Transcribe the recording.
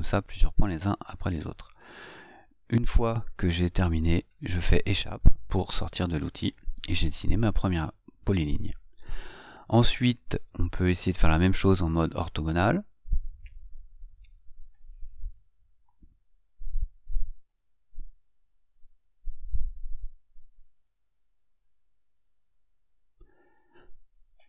ça plusieurs points les uns après les autres. Une fois que j'ai terminé, je fais échappe pour sortir de l'outil et j'ai dessiné ma première polyligne. Ensuite, on peut essayer de faire la même chose en mode orthogonal.